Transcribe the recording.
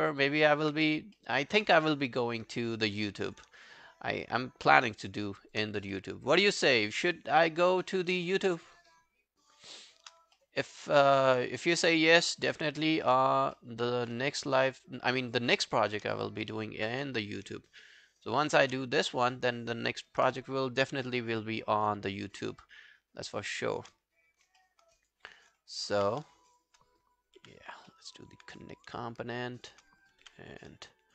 maybe I think I will be going to the YouTube. I'm planning to do in the YouTube. What do you say? Should I go to the YouTube? If you say yes, definitely the next project I will be doing in the YouTube. So once I do this one, then the next project will definitely be on the YouTube. That's for sure. So yeah, let's do the connect component and